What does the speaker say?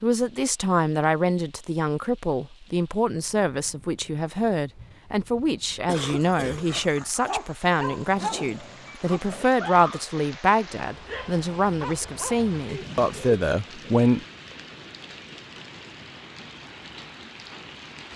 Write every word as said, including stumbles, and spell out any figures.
It was at this time that I rendered to the young cripple the important service of which you have heard, and for which, as you know, he showed such profound ingratitude that he preferred rather to leave Baghdad than to run the risk of seeing me. But thither, when